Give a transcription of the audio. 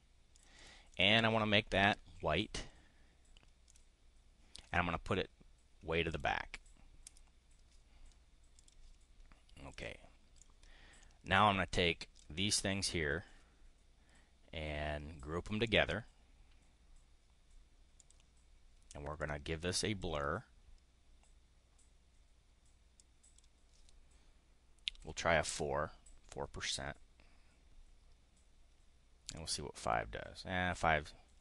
And I want to make that white. And I'm going to put it way to the back. Okay. Now I'm going to take these things here and group them together. And we're going to give this a blur. We'll try a 4%. And we'll see what 5 does. 5